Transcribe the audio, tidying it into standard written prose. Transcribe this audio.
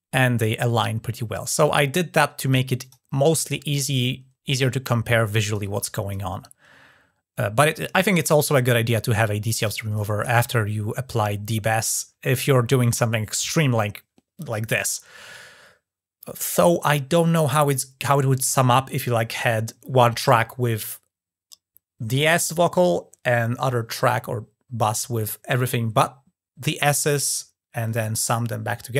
and they align pretty well. So I did that to make it mostly easier to compare visually what's going on. But I think it's also a good idea to have a DC Offset Remover after you apply DBAS if you're doing something extreme like this. So I don't know how it would sum up if you like had one track with the S vocal and other track or bus with everything but the S's and then sum them back together.